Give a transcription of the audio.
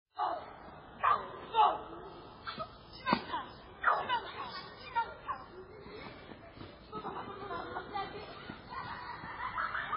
(no speech)